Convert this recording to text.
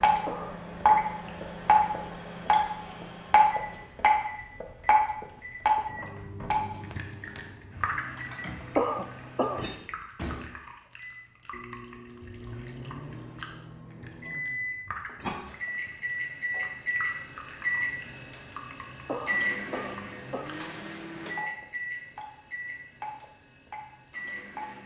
(no speech)